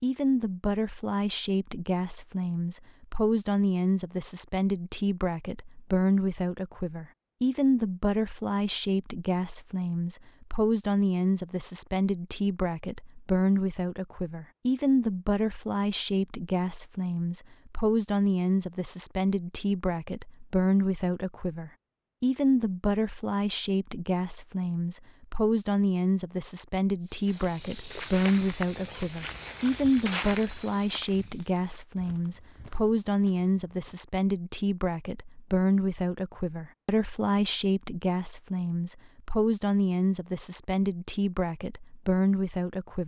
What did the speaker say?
Even the butterfly-shaped gas flames posed on the ends of the suspended T-bracket burned without a quiver. Even the butterfly-shaped gas flames posed on the ends of the suspended T-bracket burned without a quiver. Even the butterfly-shaped gas flames posed on the ends of the suspended T-bracket burned without a quiver. Even the butterfly-shaped gas flames posed on the ends of the suspended T-bracket burned without a quiver. Even the butterfly-shaped gas flames posed on the ends of the suspended T-bracket burned without a quiver. Butterfly-shaped gas flames posed on the ends of the suspended T-bracket burned without a quiver.